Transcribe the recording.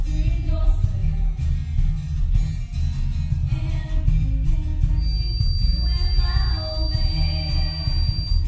(no speech)